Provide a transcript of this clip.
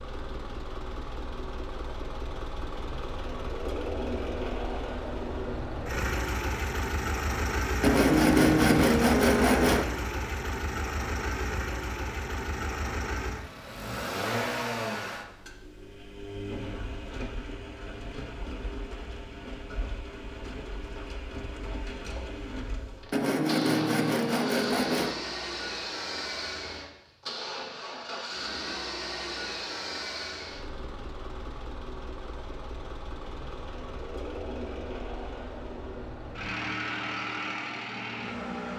(no speech)